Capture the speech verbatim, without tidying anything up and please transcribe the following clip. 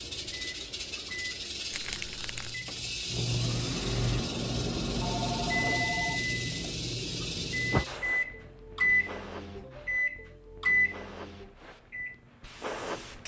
(no speech)